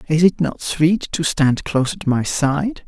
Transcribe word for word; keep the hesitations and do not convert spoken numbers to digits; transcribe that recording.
Is it not sweet to stand close at my side?